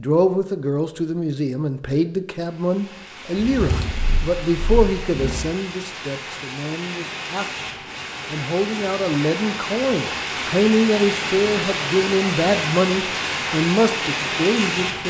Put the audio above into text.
drove with the girls to the museum and paid the cabman a lira. But before he could ascend the steps, the man was after him and holding out a leaden coin, claiming that his fare had given him bad money and must exchange it